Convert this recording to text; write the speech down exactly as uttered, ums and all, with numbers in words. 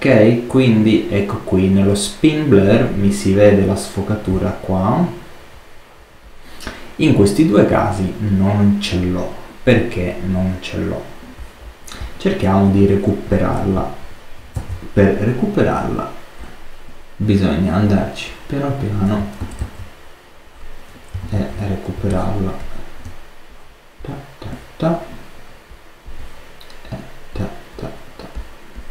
Ok, quindi ecco qui nello spin blur mi si vede la sfocatura qua. In questi due casi non ce l'ho. Perché non ce l'ho? Cerchiamo di recuperarla. Per recuperarla bisogna andarci piano piano e recuperarla. Ta, ta, ta.